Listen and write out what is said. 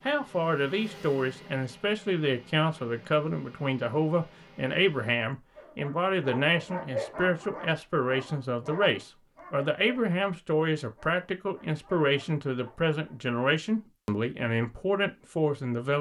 How far do these stories, and especially the accounts of the covenant between Jehovah and Abraham, embody the national and spiritual aspirations of the race? Are the Abraham stories a practical inspiration to the present generation, and an important force in developing